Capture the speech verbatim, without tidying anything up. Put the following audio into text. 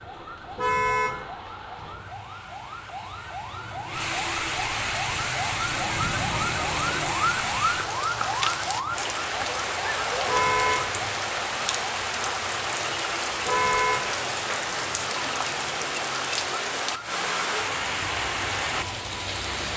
(no speech)